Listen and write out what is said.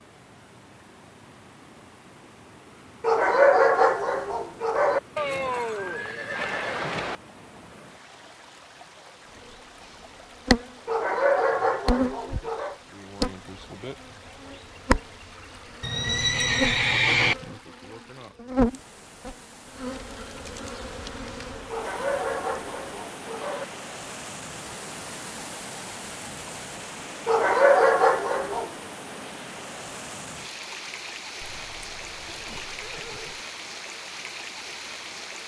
(no speech)